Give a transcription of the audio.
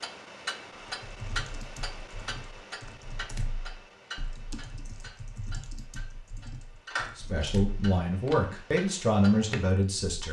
Special line of work. Great astronomer's devoted sister.